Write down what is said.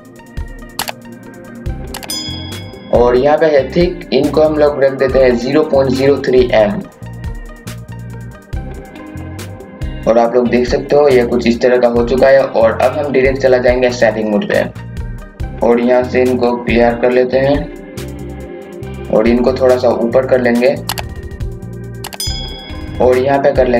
और यहाँ पे है थिक, इनको हम लोग रख देते हैं 0.03 m। और आप लोग देख सकते हो ये कुछ इस तरह का हो चुका है। और अब हम डायरेक्ट चला जाएंगे सेटिंग मोड पे और यहाँ से इनको क्लियर कर लेते हैं और इनको थोड़ा सा ऊपर कर लेंगे और यहाँ पे कर लेंगे